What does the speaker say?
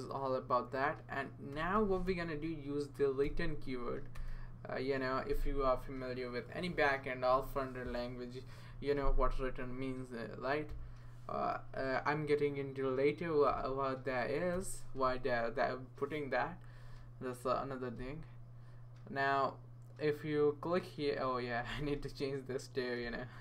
is all about that. And now what we're gonna do, use the return keyword. You know, if you are familiar with any backend or front-end language, you know what return means, right? I'm getting into later what that is, why they're putting that. That's another thing. Now if you click here, oh yeah, I need to change this to, you know,